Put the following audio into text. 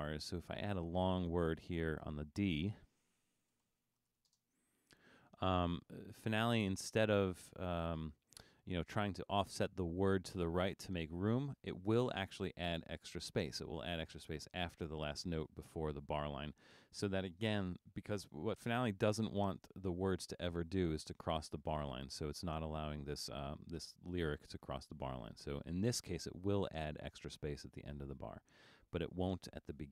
R's. So if I add a long word here on the D, Finale, instead of trying to offset the word to the right to make room, it will actually add extra space. It will add extra space after the last note before the bar line. So that again, because what Finale doesn't want the words to ever do is to cross the bar line. So it's not allowing this this lyric to cross the bar line. So in this case, it will add extra space at the end of the bar, but it won't at the beginning.